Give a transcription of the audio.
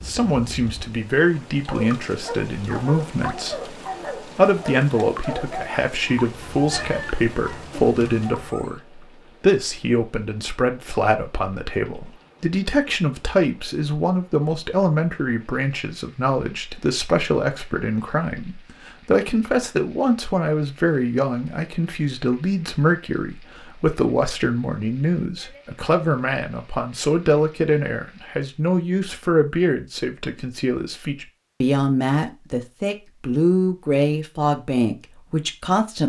Someone seems to be very deeply interested in your movements. Out of the envelope he took a half sheet of foolscap paper, folded into 4. This he opened and spread flat upon the table. The detection of types is one of the most elementary branches of knowledge to the special expert in crime. Though I confess that once when I was very young I confused a Leeds Mercury with the Western Morning News. A clever man upon so delicate an errand has no use for a beard save to conceal his features. Beyond that, the thick blue-gray fog bank, which constantly